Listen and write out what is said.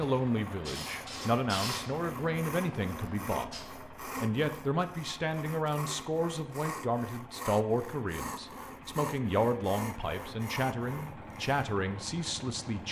a lonely village. Not an ounce nor a grain of anything could be bought. And yet there might be standing around scores of white-garmented, stalwart Koreans, smoking yard-long pipes and chattering ceaselessly